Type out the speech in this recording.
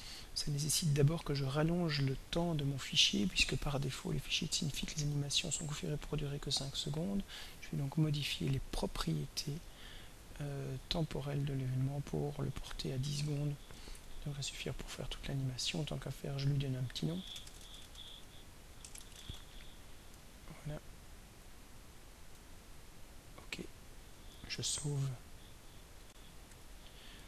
Ça nécessite d'abord que je rallonge le temps de mon fichier, puisque par défaut les fichiers de Cinefix, les animations sont configurées pour durer que 5 secondes. Je vais donc modifier les propriétés temporelles de l'événement pour le porter à 10 secondes. Ça devrait suffire pour faire toute l'animation. Tant qu'à faire, je lui donne un petit nom. Voilà. Ok. Je sauve.